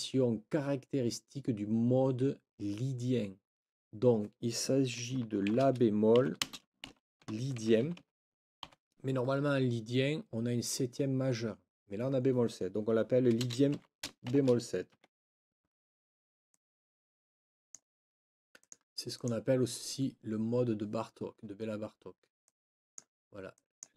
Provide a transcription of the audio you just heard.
caractéristique du mode lydien. Donc, il s'agit de La bémol lydien. Mais normalement, en lydien, on a une septième majeure. Mais là, on a bémol 7. Donc, on l'appelle lydien bémol 7. C'est ce qu'on appelle aussi le mode de Bartók, de Béla Bartók. Voilà.